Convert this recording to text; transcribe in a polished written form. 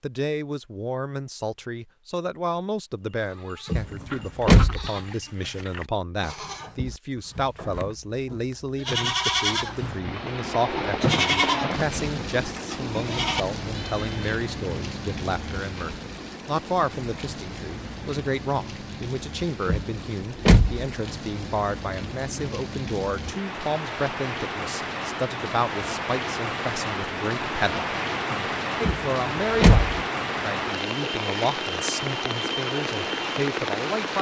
The day was warm and sultry, so that while most of the band were scattered through the forest upon this mission and upon that, these few stout fellows lay lazily beneath the shade of the tree in the soft afternoon, passing jests among themselves and telling merry stories with laughter and mirth. Not far from the trysting tree was a great rock, in which a chamber had been hewn, the entrance being barred by a massive oaken door 2 palms' breadth in thickness, studded about with spikes and fastened with great padlocks. "Hey for a merry life!" cried he, leaping aloft and snapping his fingers, "and hey for the life